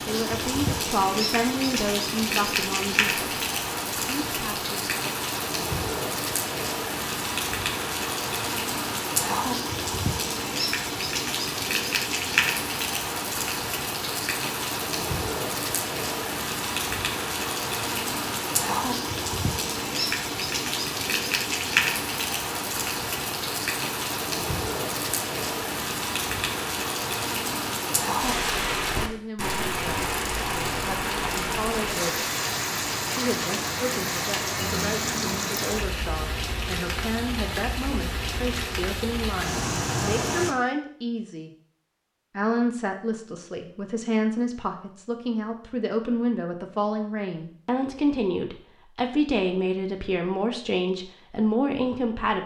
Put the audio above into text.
Everything solve the family does Alan sat listlessly, with his hands in his pockets, looking out through the open window at the falling rain. Silence continued. Every day made it appear more strange and more incompatible